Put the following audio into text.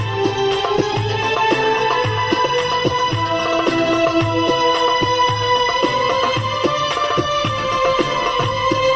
(no speech)